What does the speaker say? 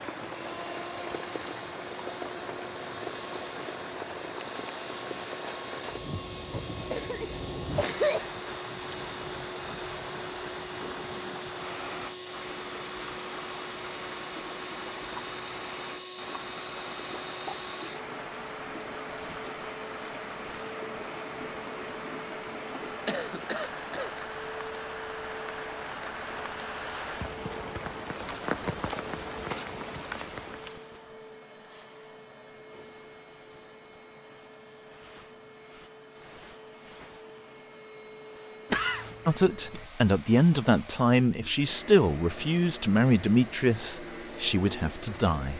And at the end of that time, if she still refused to marry Demetrius, she would have to die.